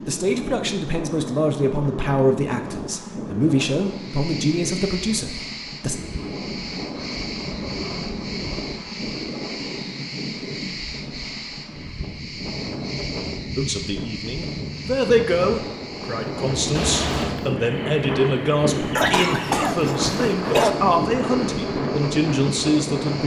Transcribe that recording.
The stage production depends most largely upon the power of the actors, the movie show upon the genius of the producer. Doesn't it? Boots of the evening. There they go, cried Constance, and then added in a gasp, in heavens, are they hunting contingencies that have